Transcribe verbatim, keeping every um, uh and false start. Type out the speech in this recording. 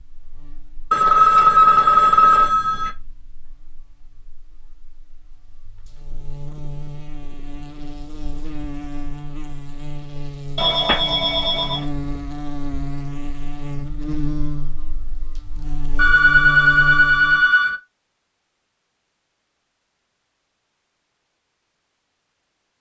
(no speech)